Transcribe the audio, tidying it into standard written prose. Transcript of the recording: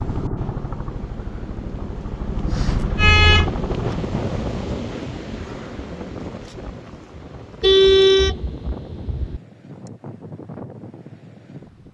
(no speech)